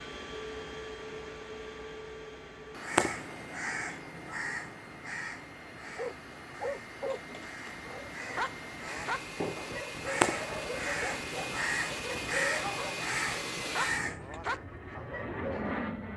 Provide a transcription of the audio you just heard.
(no speech)